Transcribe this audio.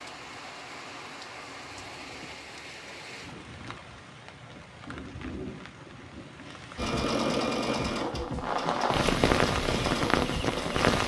(no speech)